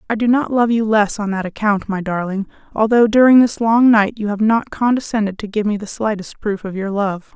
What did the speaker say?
I do not love you less on that account, my darling, although during this long night you have not condescended to give me the slightest proof of your love.